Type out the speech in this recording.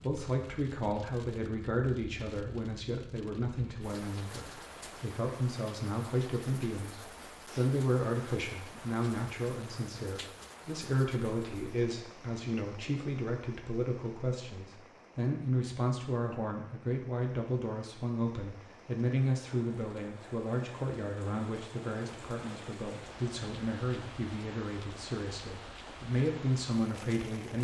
Both liked to recall how they had regarded each other when as yet they were nothing to one another. They felt themselves now quite different beings. Then they were artificial, now natural and sincere. This irritability is, as you know, chiefly directed to political questions. Then, in response to our horn, a great wide double door swung open, admitting us through the building to a large courtyard around which the various departments were built. "Did so in a hurry," he reiterated seriously. It may have been someone, or fatally